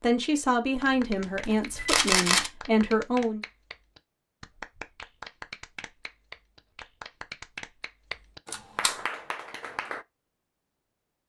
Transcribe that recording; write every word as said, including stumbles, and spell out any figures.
Then she saw behind him her aunt's footman and her own.